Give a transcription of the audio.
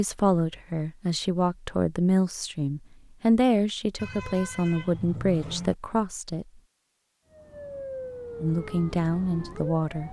followed her as she walked toward the mill stream, and there she took her place on the wooden bridge that crossed it. And looking down into the water,